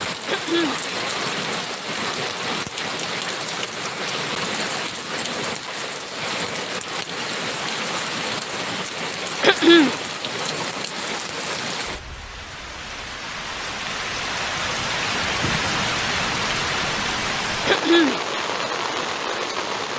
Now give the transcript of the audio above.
(no speech)